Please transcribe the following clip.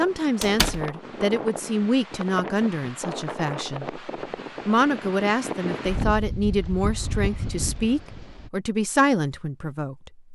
sometimes answered that it would seem weak to knock under in such a fashion. Monica would ask them if they thought it needed more strength to speak or to be silent when provoked.